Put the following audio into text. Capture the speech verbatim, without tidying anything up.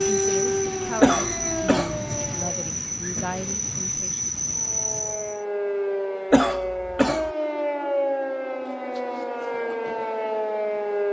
incidents that paralyze humans with levity, anxiety, and impatience.